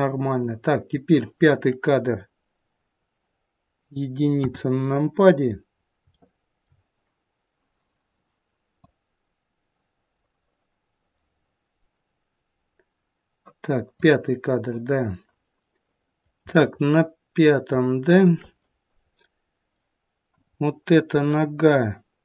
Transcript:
Нормально. Так, теперь 5-й кадр. Единица на нампаде. Так, 5-й кадр, да. Так, на 5-м, да. Вот эта нога